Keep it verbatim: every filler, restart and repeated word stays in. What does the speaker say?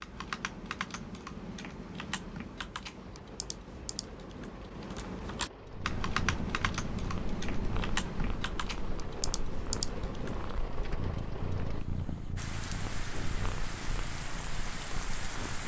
(no speech)